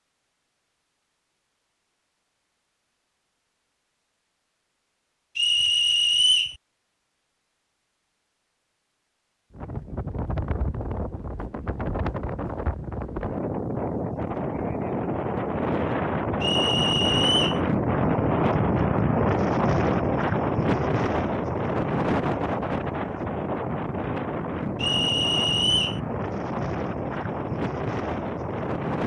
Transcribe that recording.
(no speech)